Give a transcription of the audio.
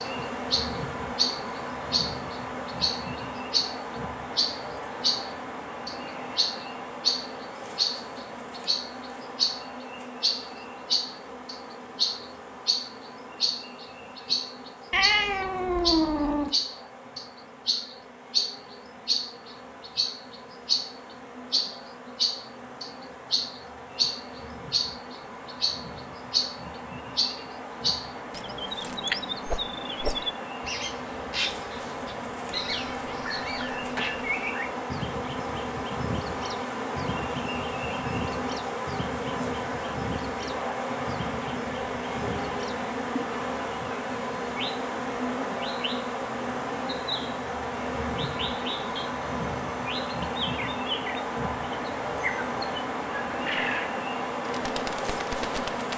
(no speech)